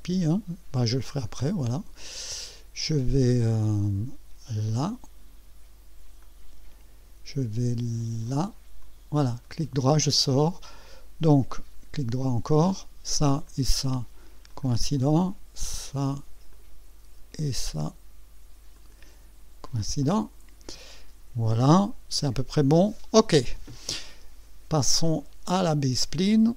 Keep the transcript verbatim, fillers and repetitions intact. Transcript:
copie, hein. Bah, je le ferai après, voilà. Je vais euh, là. Je vais là. Voilà, clic droit, je sors. Donc, clic droit encore. Ça et ça, coïncident. Ça et ça, coïncident. Voilà, c'est à peu près bon. OK. Passons à la B-spline.